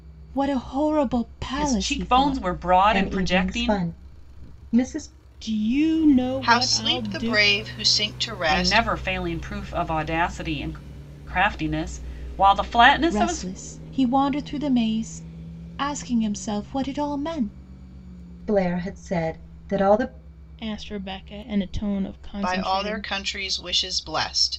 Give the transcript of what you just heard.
What a horrible pallor! His cheekbones were broad and projecting. Fun. Mrs. Do you know how sleep the brave who sink to rest? A never-failing proof of audacity and craftiness, while the flatness of his... He wandered through the maze, asking himself what it all meant. Blair had said that all the... asked Rebecca in a tone of concentration. By all their country's wishes blessed.